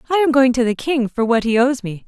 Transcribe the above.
I am going to the king for what he owes me.